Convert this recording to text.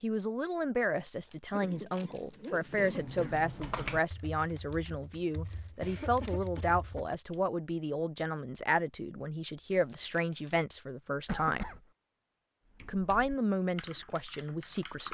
He was a little embarrassed as to telling his uncle, for affairs had so vastly progressed beyond his original view that he felt a little doubtful as to what would be the old gentleman's attitude when he should hear of the strange events for the first time. Combine the momentous question with secrecy.